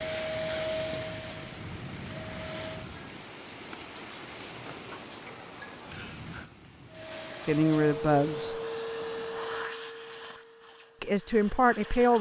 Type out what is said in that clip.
Getting rid of bugs is to impart a pale